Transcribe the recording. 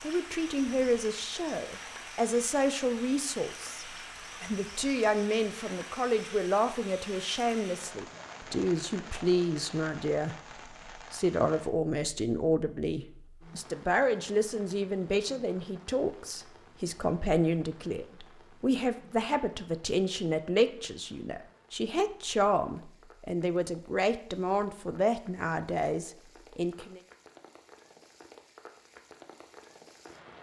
They were treating her as a show, as a social resource. And the two young men from the college were laughing at her shamelessly. "Do as you please, my dear," said Olive almost inaudibly. "Mr. Burrage listens even better than he talks," his companion declared. "We have the habit of attention at lectures, you know." She had charm, and there was a great demand for that nowadays in connection.